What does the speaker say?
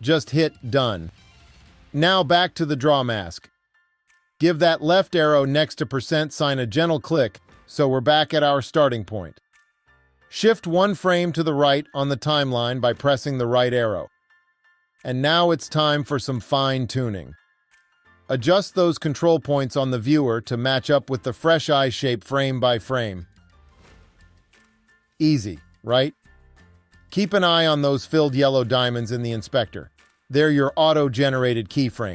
Just hit done. Now back to the draw mask. Give that left arrow next to % a gentle click, so we're back at our starting point. Shift one frame to the right on the timeline by pressing the right arrow. And now it's time for some fine-tuning. Adjust those control points on the viewer to match up with the fresh eye shape frame by frame. Easy, right? Keep an eye on those filled yellow diamonds in the inspector. They're your auto-generated keyframes.